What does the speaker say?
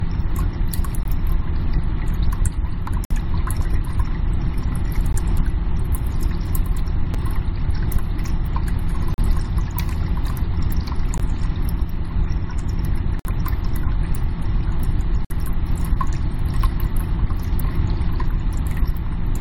(no speech)